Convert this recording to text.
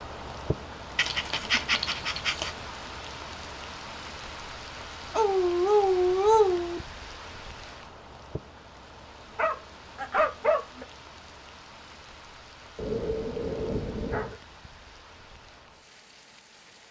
(no speech)